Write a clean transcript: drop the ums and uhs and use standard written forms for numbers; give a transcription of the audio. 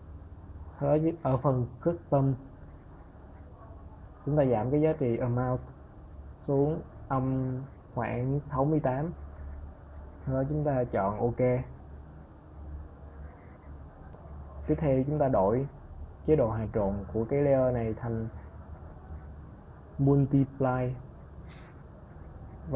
ở phần custom chúng ta giảm cái giá trị amount xuống khoảng 68, sau đó chúng ta chọn OK. Tiếp theo chúng ta đổi chế độ hòa trộn của cái layer này thành multiply